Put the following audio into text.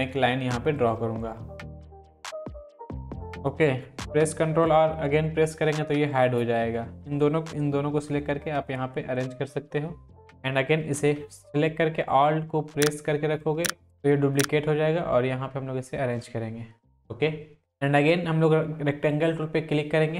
एक लाइन यहाँ पे ड्रॉ करूँगा। ओके, प्रेस कंट्रोल और अगेन प्रेस करेंगे तो ये हाइड हो जाएगा। इन दोनों को सिलेक्ट करके आप यहाँ पे अरेंज कर सकते हो एंड अगेन इसे सिलेक्ट करके ऑल्ट को प्रेस करके रखोगे तो ये डुप्लीकेट हो जाएगा और यहाँ पे हम लोग इसे अरेंज करेंगे। ओके, एंड अगेन हम लोग रेक्टेंगल टूल पे क्लिक करेंगे